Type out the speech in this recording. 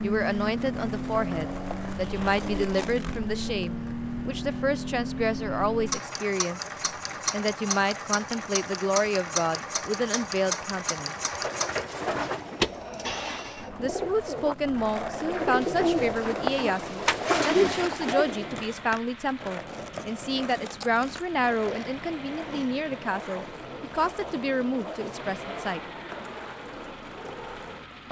You were anointed on the forehead, that you might be delivered from the shame which the first transgressor always experienced, and that you might contemplate the glory of God with an unveiled countenance." The smooth-spoken monk soon found such favor with Ieyasu that he chose Tsujoji to be his family temple, and seeing that its grounds were narrow and inconveniently near the castle, he caused it to be removed to its present site.